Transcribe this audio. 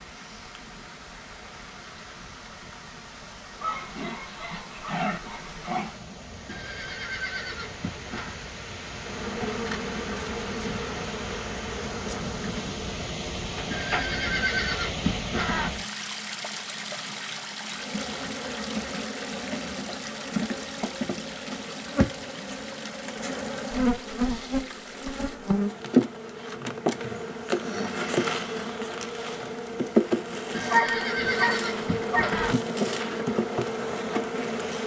(no speech)